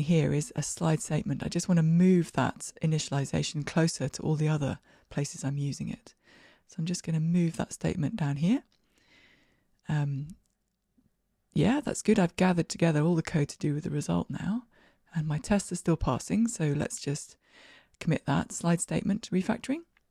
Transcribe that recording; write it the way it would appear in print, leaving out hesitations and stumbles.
here is a slide statement. I just want to move that initialization closer to all the other places I'm using it. So I'm just going to move that statement down here. Yeah, that's good. I've gathered together all the code to do with the result now, and my tests are still passing. So let's just commit that slide statement to refactoring.